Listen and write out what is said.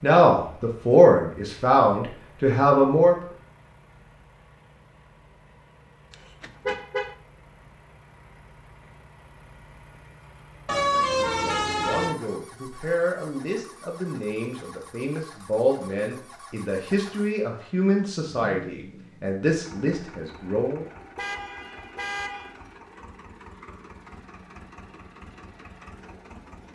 Now, the form is found to have a more to prepare a list of the names of the famous bald men in the history of human society, and this list has grown.